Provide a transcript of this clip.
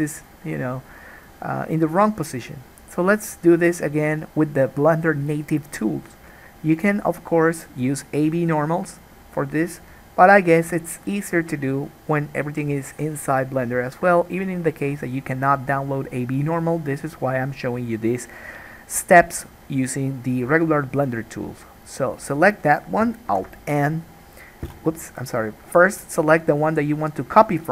is, you know, in the wrong position. So let's do this again with the Blender native tools. You can of course use AB normals for this, but I guess it's easier to do when everything is inside Blender as well, even in the case that you cannot download AB normal. This is why I'm showing you these steps using the regular Blender tools. So select that one, Alt N. Whoops, I'm sorry. First select the one that you want to copy from.